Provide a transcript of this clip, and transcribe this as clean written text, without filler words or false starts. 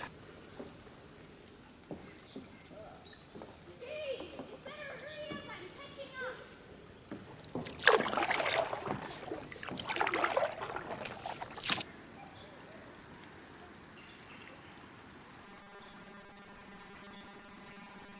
(no speech)